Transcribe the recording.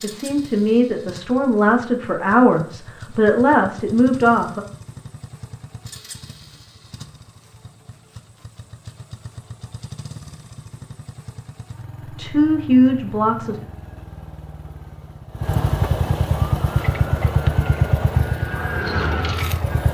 It seemed to me that the storm lasted for hours, but at last it moved off. Two huge blocks of